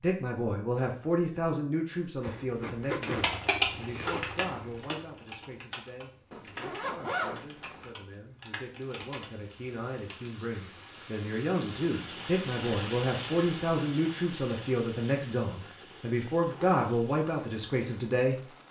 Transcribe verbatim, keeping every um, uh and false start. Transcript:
Dick, my boy, will have forty thousand new troops on the field at the next day. And before God will wipe out the disgrace of today. Said the man, who Dick knew at once had a keen eye and a keen brain. Then you're young, too. Dick, my boy, will have forty thousand new troops on the field at the next dawn. And before God will wipe out the disgrace of today,